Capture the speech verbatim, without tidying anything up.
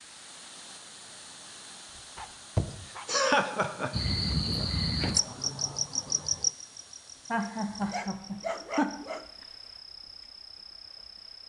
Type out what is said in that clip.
Ha ha ha ha.